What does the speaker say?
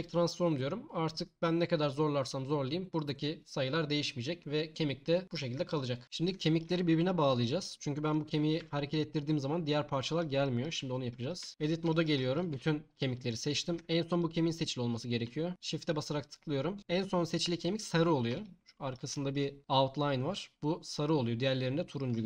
transform diyorum. Artık ben ne kadar zorlarsam zorlayayım buradaki sayılar değişmeyecek ve kemik de bu şekilde kalacak. Şimdi kemikleri birbirine bağlayacağız. Çünkü ben bu kemiği hareket ettirdiğim zaman diğer parçalar gelmiyor. Şimdi onu yapacağız. Edit moda geliyorum. Bütün kemikleri seçtim. En son bu kemiğin seçili olması gerekiyor. Shift'e basarak tıklıyorum. En son seçili kemik sarı oluyor. Arkasında bir outline var. Bu sarı oluyor. Diğerlerinde turuncu.